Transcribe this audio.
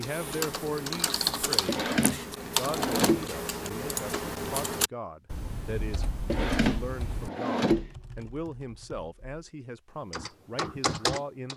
We have therefore need to pray God will lead us and make us taught of God, that is, to learn from God, and will himself, as he has promised, write his law in